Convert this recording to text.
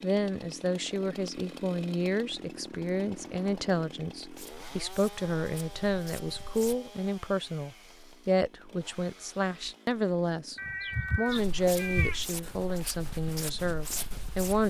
Then, as though she were his equal in years, experience, and intelligence, he spoke to her in a tone that was cool and impersonal, yet which went slash. Nevertheless, Mormon Joe knew that she was holding something in reserve, and wondered